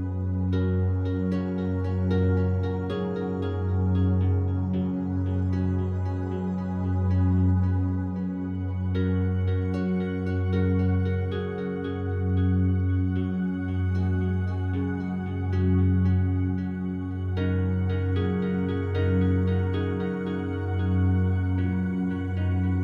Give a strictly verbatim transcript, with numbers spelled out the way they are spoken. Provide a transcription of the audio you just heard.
(no speech)